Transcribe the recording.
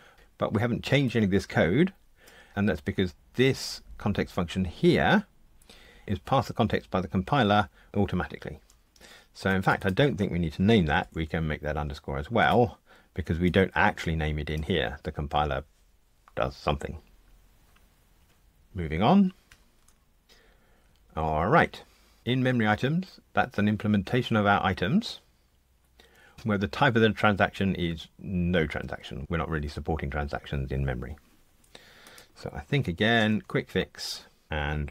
but we haven't changed any of this code, and that's because this context function here is passed the context by the compiler automatically. So in fact, I don't think we need to name that. We can make that underscore as well, because we don't actually name it in here. The compiler does something. Moving on. All right. In memory items, that's an implementation of our items where the type of the transaction is no transaction. We're not really supporting transactions in memory. So I think again, quick fix and